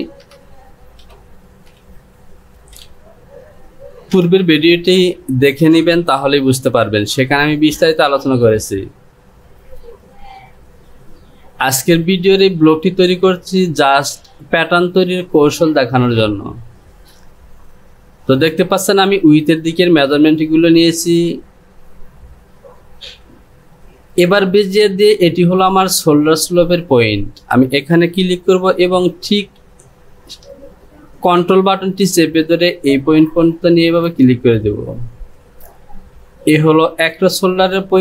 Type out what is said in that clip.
পূর্বের ভিডিওটি দেখে নেবেন, তাহলেই বুঝতে পারবেন। সেখানে আমি বিস্তারিত আলোচনা করেছি। আজকের ভিডিওর এই ব্লগটি তৈরি করছি জাস্ট প্যাটার্ন তৈরির কৌশল দেখানোর জন্য। তো দেখতে পাচ্ছেন আমি উইথের দিকের মেজারমেন্টগুলো নিয়েছি। এবার বেজিয়ে দিয়ে এটি হলো আমার শোল্ডার স্লোপের পয়েন্ট। আমি এখানে ক্লিক করব এবং ঠিক কন্ট্রোল বাটনটি চেপে ধরে এই পয়েন্ট পর্যন্ত নিয়ে এভাবে ক্লিক করে দেব। এ হলো একটা শোল্ডারের পয়েন্ট।